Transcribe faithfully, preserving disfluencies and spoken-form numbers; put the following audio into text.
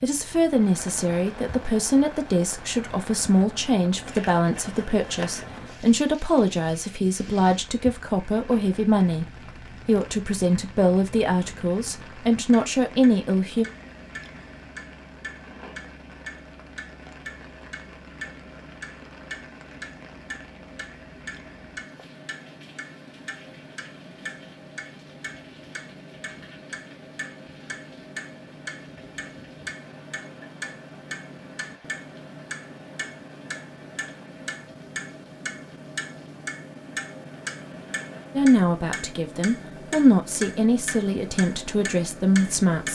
It is further necessary that the person at the desk should offer small change for the balance of the purchase and should apologize if he is obliged to give copper or heavy money. He ought to present a bill of the articles and not show any ill humor. They are now about to give them, will not see any silly attempt to address them with smart